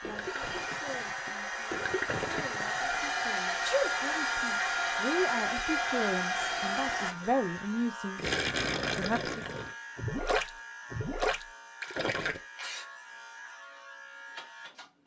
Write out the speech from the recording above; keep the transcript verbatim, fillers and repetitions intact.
Like episode episode what episode? Episode. We are Epicureans, and that is very amusing. Perhaps we